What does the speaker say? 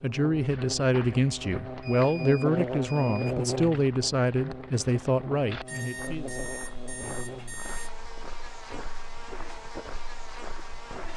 A jury had decided against you. Well, their verdict is wrong, but still they decided as they thought right, and it feels like